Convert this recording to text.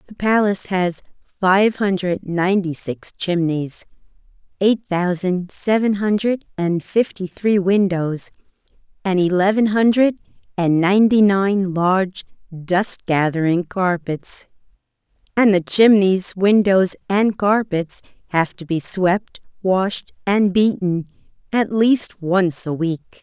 The palace has 596 chimneys, 8,753 windows, and 1,199 large dust-gathering carpets. And the chimneys, windows, and carpets have to be swept, washed, and beaten at least once a week.